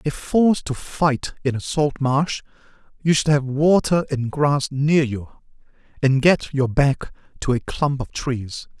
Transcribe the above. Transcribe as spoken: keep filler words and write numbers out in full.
If forced to fight in a salt marsh, you should have water and grass near you, and get your back to a clump of trees.